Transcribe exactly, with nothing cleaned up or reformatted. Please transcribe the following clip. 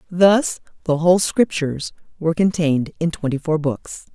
Thus, the whole Scriptures were contained in twenty-four books.